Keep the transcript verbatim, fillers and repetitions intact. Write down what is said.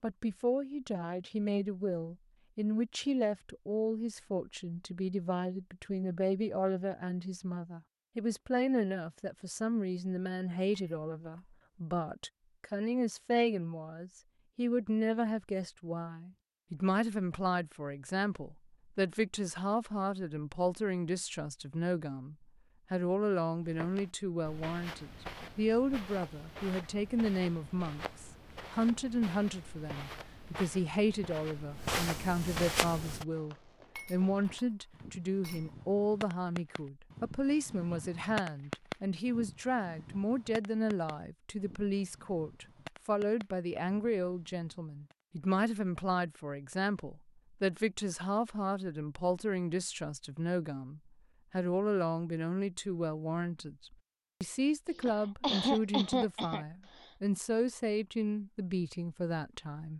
But before he died, he made a will, in which he left all his fortune to be divided between the baby Oliver and his mother. It was plain enough that for some reason the man hated Oliver, but, cunning as Fagin was, he would never have guessed why. It might have implied, for example, that Victor's half-hearted and paltering distrust of No-Gum had all along been only too well warranted. The older brother, who had taken the name of Monks, hunted and hunted for them because he hated Oliver on account of their father's will, and wanted to do him all the harm he could. A policeman was at hand, and he was dragged, more dead than alive, to the police court, followed by the angry old gentleman. It might have implied, for example, that Victor's half-hearted and paltering distrust of No-Gum had all along been only too well warranted. He seized the club and threw it into the fire, and so saved him the beating for that time.